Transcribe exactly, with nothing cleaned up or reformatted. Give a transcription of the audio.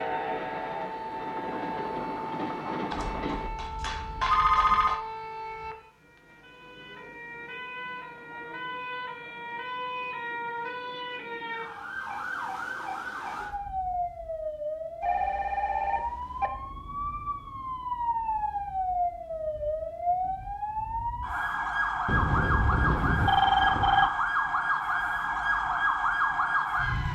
(no speech)